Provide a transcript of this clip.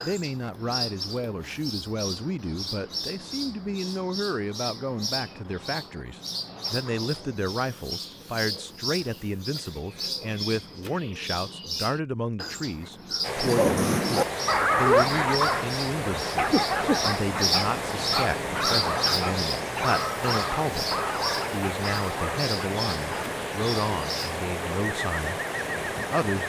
They may not ride as well or shoot as well as we do, but they seem to be in no hurry about going back to their factories. Then they lifted their rifles, fired straight at the Invincibles, and with warning shouts darted among the trees toward the New They were New York and New England troops, and they did not suspect the presence of an enemy. But Colonel Talbot, who was now at the head of the line, rode on and gave no sign. The others